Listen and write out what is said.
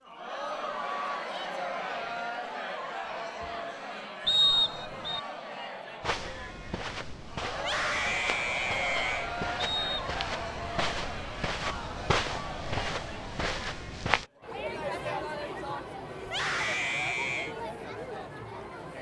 (no speech)